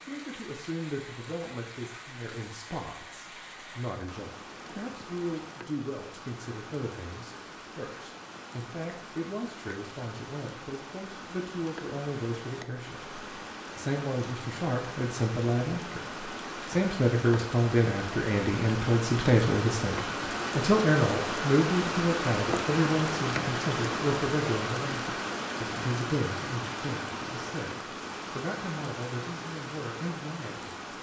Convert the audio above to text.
We're able to assume that the development is higher in spots, not in general. Perhaps we'll do well to consider other things first. In fact, it was true as far as it went, but of course the tools were only those for the airship. St. Louis Mr. Sharp played simple lad actor. Sam Snedeker was called in after Andy and played substantially the same. Until Arnold moved into the locality, everyone seemed contented with the regular arrangement. Just because a bear, each bear, was said. Forgot to marvel that these men were, and were,